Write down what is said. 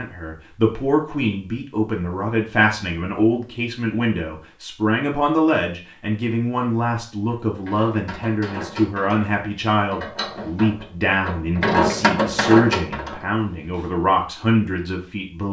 her, the poor Queen beat open the rotted fastening of an old casement window, sprang upon the ledge, and giving one last look of love and tenderness to her unhappy child, leaped down into the sea, surging and pounding over the rocks hundreds of feet below.